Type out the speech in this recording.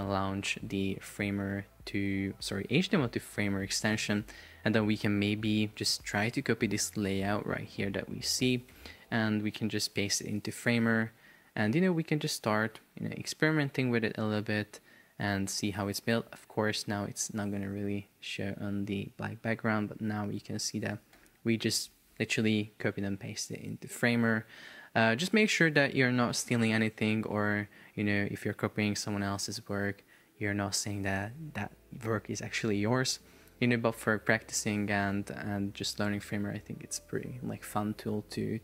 launch the HTML to Framer extension, and then we can maybe just try to copy this layout right here that we see, and we can just paste it into Framer, and we can just start experimenting with it a little bit and see how it's built. Of course, now it's not going to really show on the black background, but now you can see that we just literally copied and pasted it into Framer. Just make sure that you're not stealing anything, or if you're copying someone else's work, you're not saying that that work is actually yours. But for practicing and just learning Framer, I think it's pretty fun tool to